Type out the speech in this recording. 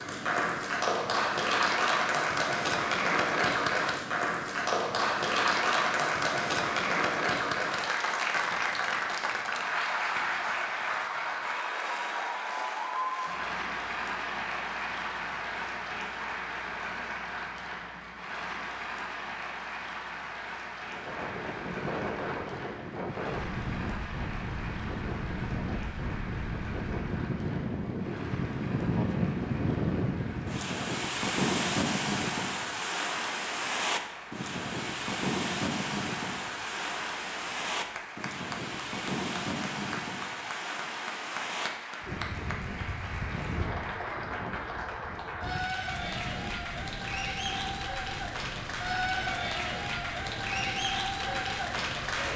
(no speech)